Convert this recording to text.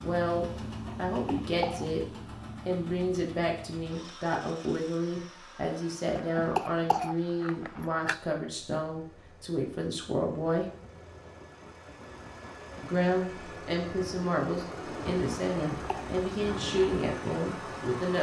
Well, I hope he gets it and brings it back to me, thought Uncle Wiggily as he sat down on a green moss-covered stone to wait for the squirrel boy. Graham and put some marbles in the center and began shooting at them with the nut.